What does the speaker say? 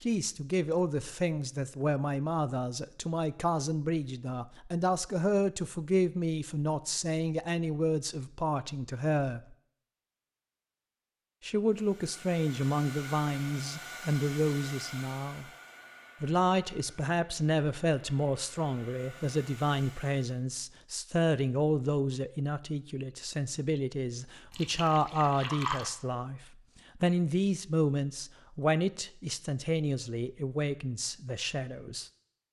Please to give all the things that were my mother's to my cousin Brigida, and ask her to forgive me for not saying any words of parting to her. She would look strange among the vines and the roses now. The light is perhaps never felt more strongly as a divine presence, stirring all those inarticulate sensibilities which are our deepest life, than in these moments when it instantaneously awakens the shadows.